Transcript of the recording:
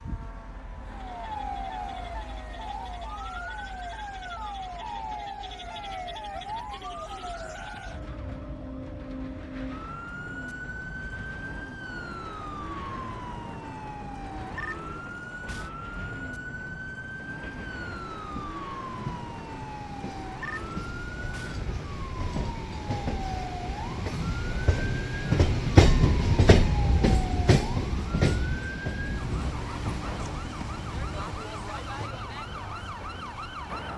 (no speech)